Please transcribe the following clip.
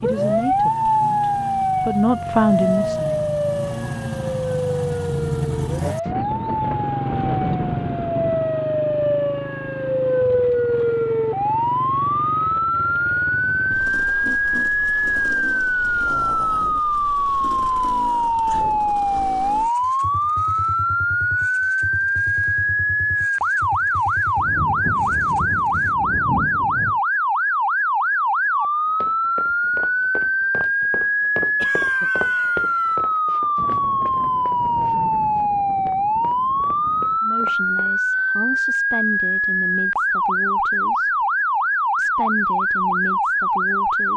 It is a native plant, but not found in this lake. Motionless, hung suspended in the midst of the waters,